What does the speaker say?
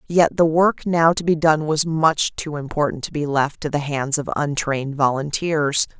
Yet the work now to be done was much too important to be left to the hands of untrained volunteers.